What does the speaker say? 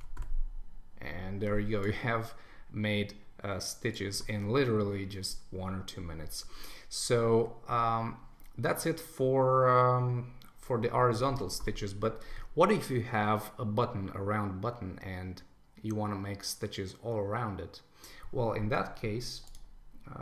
And there you go, you have made stitches in literally just 1 or 2 minutes. So that's it for the horizontal stitches. But what if you have a button, a round button, and you want to make stitches all around it? Well, in that case,